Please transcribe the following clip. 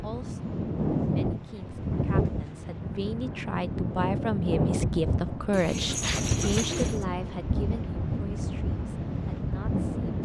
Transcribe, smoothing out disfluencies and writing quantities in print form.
Also, many kings and captains had vainly tried to buy from him his gift of courage. The change that life had given him for his dreams had not seemed